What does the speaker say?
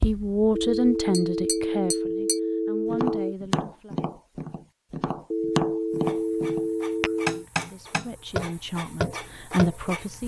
He watered and tended it carefully, and one day the little flower... This bewitching enchantment, and the prophecy